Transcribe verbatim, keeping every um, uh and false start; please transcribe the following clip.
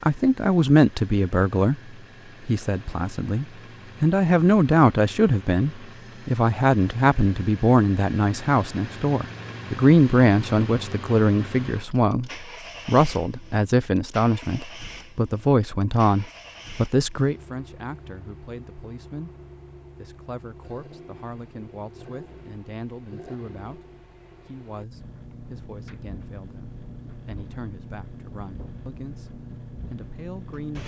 "I think I was meant to be a burglar," he said placidly, "and I have no doubt I should have been, if I hadn't happened to be born in that nice house next door." The green branch on which the glittering figure swung rustled as if in astonishment, but the voice went on. "But this great French actor who played the policeman, this clever corpse the harlequin waltzed with and dandled and threw about, he was—" His voice again failed him, and he turned his back to run. Elegance and a pale green